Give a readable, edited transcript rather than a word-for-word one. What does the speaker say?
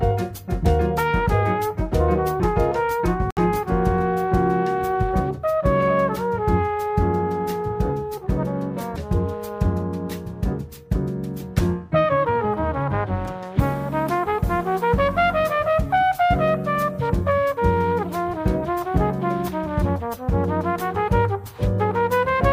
(no speech)